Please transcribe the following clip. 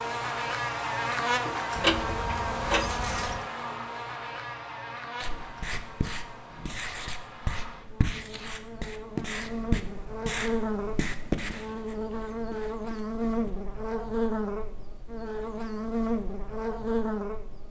(no speech)